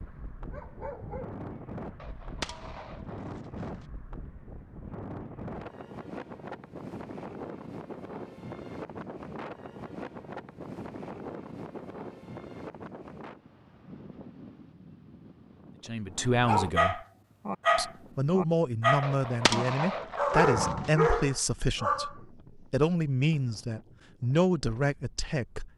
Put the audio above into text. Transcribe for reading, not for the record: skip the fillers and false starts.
Chamber 2 hours ago. But no more in number than the enemy, that is amply sufficient. It only means that no direct attack